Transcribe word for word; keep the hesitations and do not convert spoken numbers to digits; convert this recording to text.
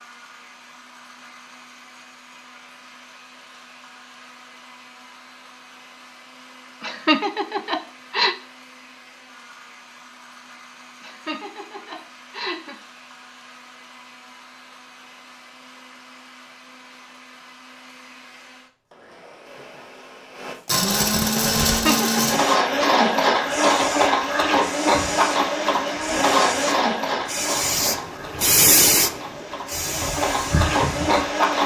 (no speech)